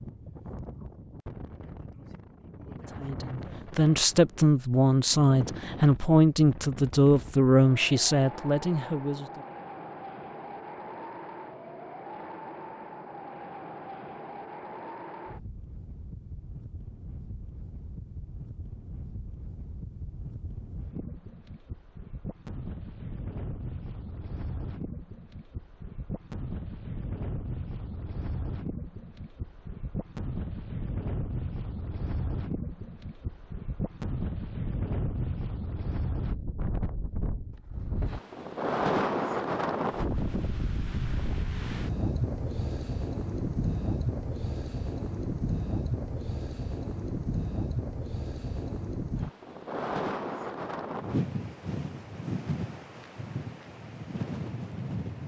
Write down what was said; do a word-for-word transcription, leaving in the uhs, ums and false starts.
Then she stepped on one side, and pointing to the door of the room, she said, letting her visitor